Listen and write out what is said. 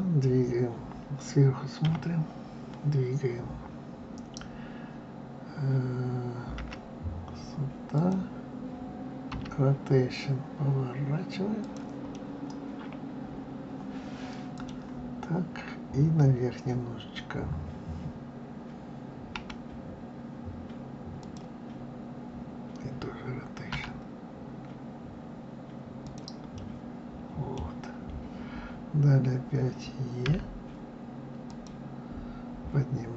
Двигаем сверху, смотрим, двигаем сюда, rotation, поворачиваем, так, и наверх немножечко. И тоже rotation. Вот. Далее опять Е. Поднимаем.